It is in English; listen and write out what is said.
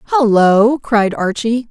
"Hello!" cried Archie.